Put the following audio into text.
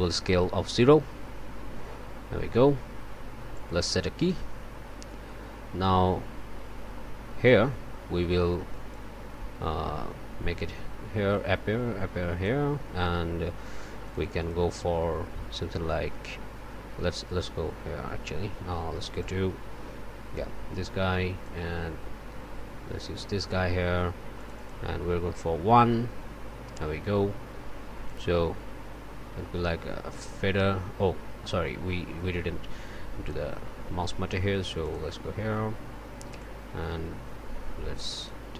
a scale of 0. There we go. Let's set a key. Now here we will make it here appear here, and we can go for something like let's go here actually. Let's go to this guy, and let's use this guy here, and we're going for 1. There we go. So it'll be like a fader. Oh sorry, we didn't do the mouse button here, so let's go here and let's